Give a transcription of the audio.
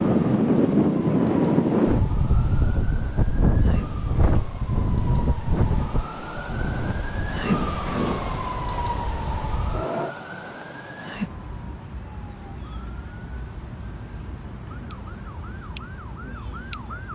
(no speech)